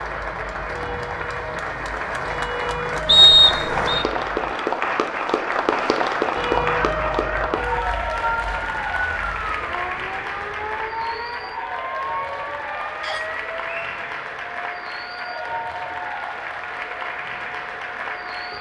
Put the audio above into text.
(no speech)